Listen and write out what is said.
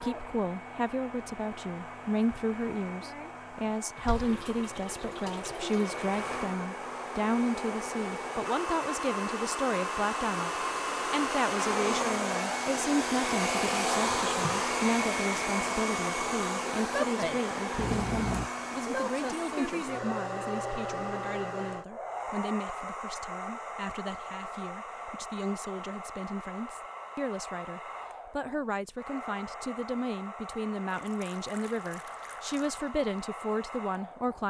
Keep cool, have your wits about you, rang through her ears, as, held in Kitty's desperate grasp, she was dragged down into the sea. But one thought was given to the story of Black Donald, and that was a reassuring one. It seemed nothing to give yourself to share, now that the responsibility of Kitty and Kitty's greatly taken from her. It was with a great deal of interest that Marley's and his patron regarded one another when they met for the first time, after that half-year which the young soldier had spent in France. Fearless rider, but her rides were confined to the domain between the mountain range and the river. She was forbidden to ford the one or climb